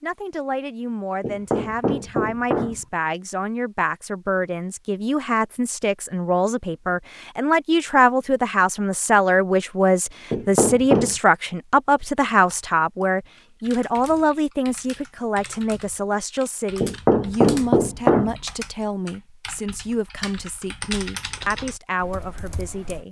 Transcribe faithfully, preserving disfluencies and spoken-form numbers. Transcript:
Nothing delighted you more than to have me tie my piece bags on your backs or burdens, give you hats and sticks and rolls of paper, and let you travel through the house from the cellar, which was the city of destruction, up up to the housetop, where you had all the lovely things you could collect to make a celestial city. You must have much to tell me, since you have come to seek me. Happiest hour of her busy day.